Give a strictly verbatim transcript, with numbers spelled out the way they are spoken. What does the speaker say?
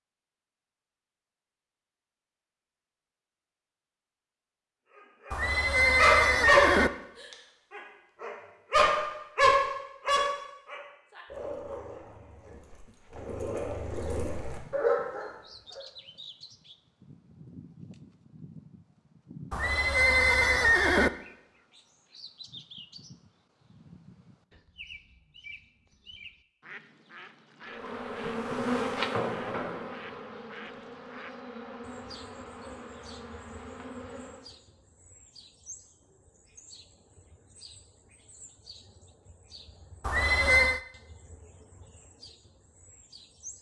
(no speech)